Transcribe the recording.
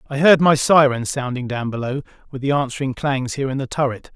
I heard my siren sounding down below, with the answering clangs here in the turret.